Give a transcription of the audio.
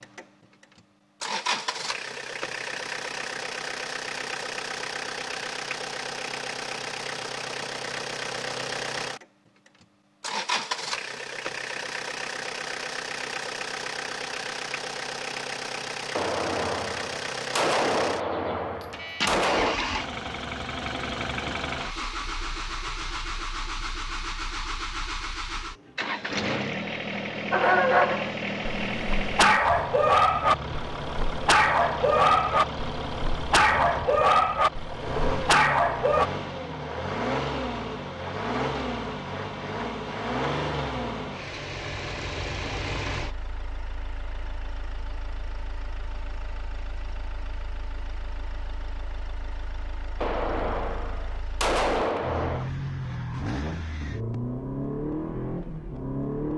(no speech)